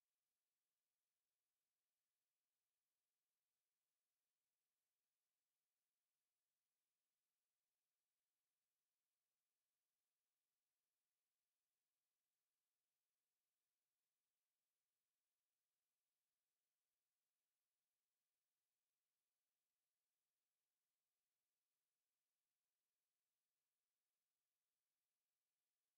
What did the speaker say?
(no speech)